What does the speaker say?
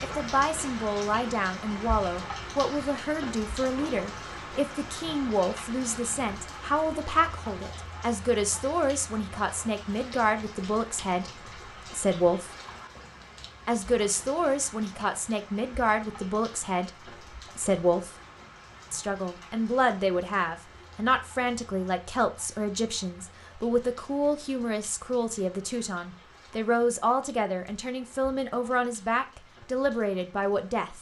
If the bison bull lie down and wallow, what will the herd do for a leader? If the king wolf lose the scent, how will the pack hold it? As good as Thor's when he caught Snake Midgard with the bullock's head, said Wolf. As good as Thor's when he caught Snake Midgard with the bullock's head, said Wolf. Struggle and blood they would have, and not frantically like Celts or Egyptians, but with the cool, humorous cruelty of the Teuton. They rose all together, and turning Philemon over on his back, deliberated by what death